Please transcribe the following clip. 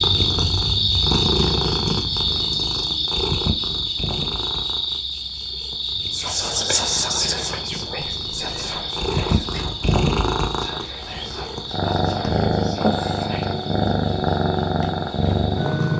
(no speech)